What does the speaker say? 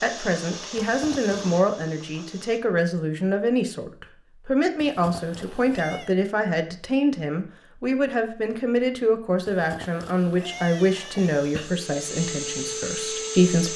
At present, he hasn't enough moral energy to take a resolution of any sort. Permit me also to point out that if I had detained him, we would have been committed to a course of action on which I wish to know your precise intentions first. Ethan's